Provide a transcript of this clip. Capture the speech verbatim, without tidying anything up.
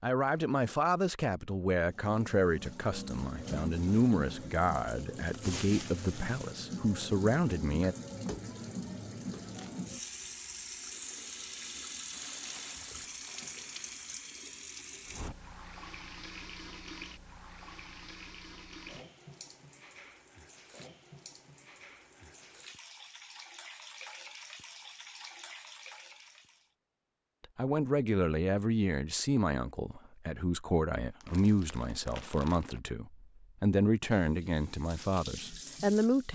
I arrived at my father's capital where, contrary to custom, I found a numerous guard at the gate of the palace, who surrounded me at... I went regularly every year to see my uncle, at whose court I amused myself for a month or two, and then returned again to my father's. And the